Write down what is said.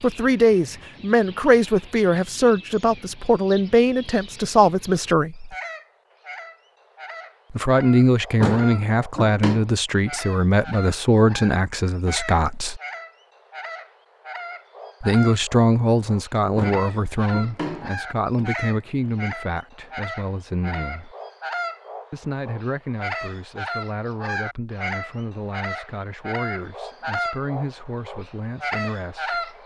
For 3 days, men crazed with fear have surged about this portal in vain attempts to solve its mystery. The frightened English came running half-clad into the streets. They were met by the swords and axes of the Scots. The English strongholds in Scotland were overthrown, and Scotland became a kingdom in fact, as well as in name. This knight had recognized Bruce as the latter rode up and down in front of the line of Scottish warriors, and spurring his horse with lance in rest,